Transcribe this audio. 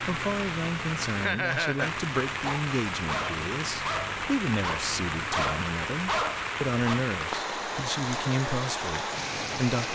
As far as I'm concerned, I should like to break the engagement, please. We were never suited to one another, but on her nerves, and she became prostrate, and Dr.